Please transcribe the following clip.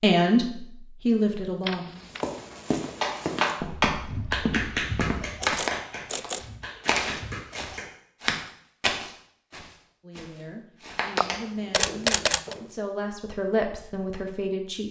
And he lifted a log. There, and the man knew. So less with her lips than with her faded cheek.